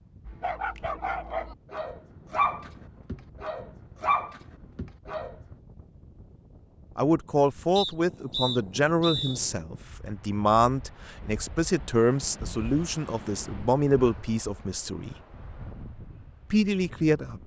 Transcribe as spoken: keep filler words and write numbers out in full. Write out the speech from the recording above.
I would call forthwith upon the General himself, and demand, in explicit terms, a solution of this abominable piece of mystery. Speedily cleared up,